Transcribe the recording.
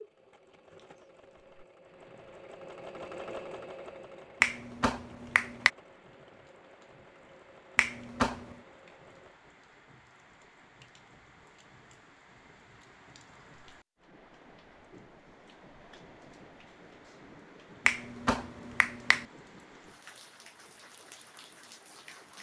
(no speech)